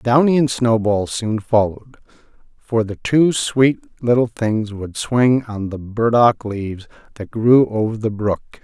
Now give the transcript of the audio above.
Downy and Snowball soon followed, for the two sweet little things would swing on the burdock leaves that grew over the brook.